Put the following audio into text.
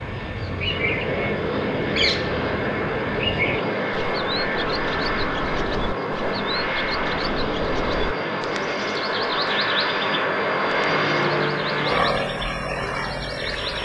(no speech)